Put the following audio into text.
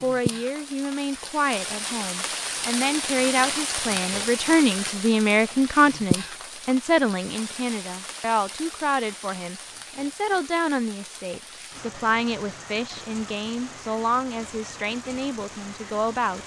For a year, he remained quiet at home, and then carried out his plan of returning to the American continent and settling in Canada. All too crowded for him, and settled down on the estate, supplying it with fish and game so long as his strength enabled him to go about.